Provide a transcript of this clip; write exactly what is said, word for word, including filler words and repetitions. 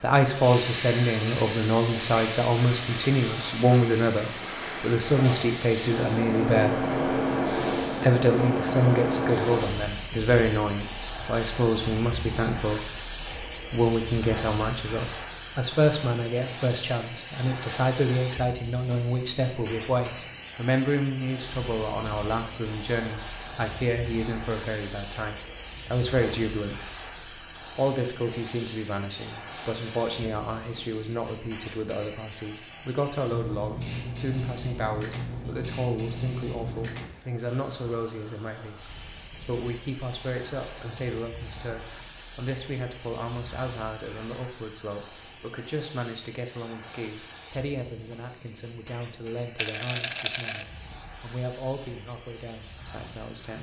The ice falls descending over the northern sides are almost continuous, one with another, but the southern steep faces are nearly bare. Evidently the sun gets a good hold on them. It's very annoying, but I suppose we must be thankful when we can get our marches off. As first man I get first chance, and it's decidedly exciting not knowing which step will give way. Remembering his trouble on our last southern journey, I fear he is in for a very bad time. I was very jubilant. All difficulties seemed to be vanishing, but unfortunately our history was not repeated with the other party. We got our load along, soon passing Bowers, but the toll was simply awful. Things are not so rosy as they might be. But we keep our spirits up and say the luck must turn. On this we had to pull almost as hard as on the upward slope, but could just manage to get along on ski. Teddy Evans and Atkinson were down to the length of their harness this morning, and we have all been halfway down, sighed Bowers Tent.